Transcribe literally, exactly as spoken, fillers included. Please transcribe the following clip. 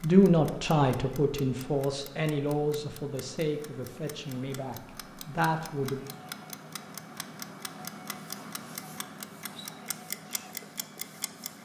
Do not try to put in force any laws for the sake of fetching me back. That would